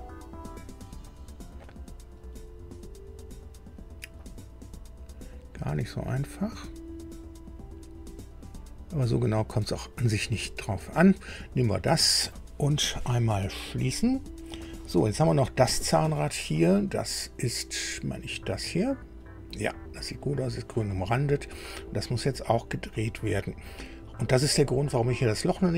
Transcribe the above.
Gar nicht so einfach. Aber so genau kommt es auch an sich nicht drauf an. Nehmen wir das und einmal schließen. So, jetzt haben wir noch das Zahnrad hier. Das ist, meine ich, das hier. Ja, das sieht gut aus, ist grün umrandet. Das muss jetzt auch gedreht werden. Und das ist der Grund, warum ich hier das Loch noch nicht